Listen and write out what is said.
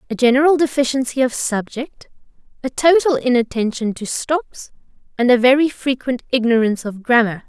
a general deficiency of subject, a total inattention to stops, and a very frequent ignorance of grammar.